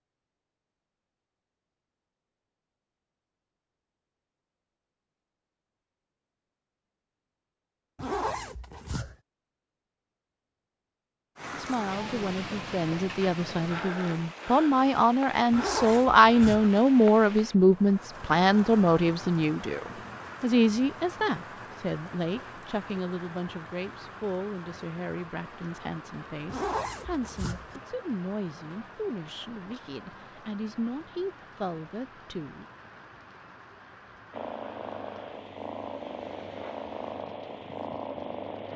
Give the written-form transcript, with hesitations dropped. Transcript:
Smiled one of her friends at the other side of the room. "Upon my honour and soul, I know no more of his movements, plans, or motives than you do." "As easy as that," said Lake, chucking a little bunch of grapes full into Sir Harry Bracton's handsome face. "Handsome, but so noisy and foolish and wicked. And is not he vulgar too?"